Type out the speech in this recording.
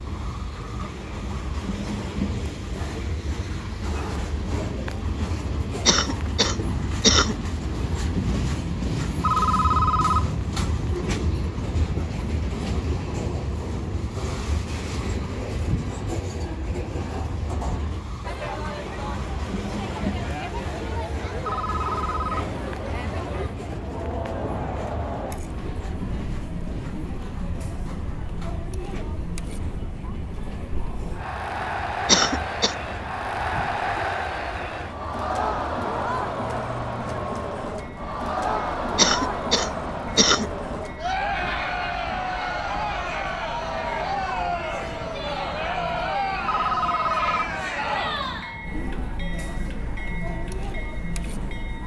(no speech)